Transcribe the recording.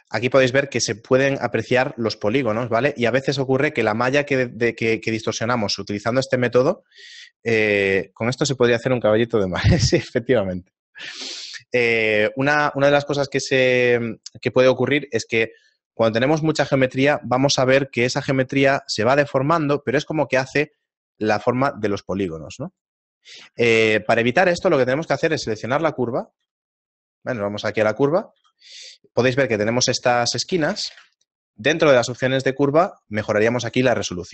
Aquí podéis ver que se pueden apreciar los polígonos, ¿vale? Y a veces ocurre que la malla que distorsionamos utilizando este método, con esto se podría hacer un caballito de mar, sí, efectivamente. Una de las cosas que puede ocurrir es que cuando tenemos mucha geometría vamos a ver que esa geometría se va deformando, pero es como que hace la forma de los polígonos, ¿no? Para evitar esto lo que tenemos que hacer es seleccionar la curva. Bueno, vamos aquí a la curva. Podéis ver que tenemos estas esquinas. Dentro de las opciones de curva mejoraríamos aquí la resolución.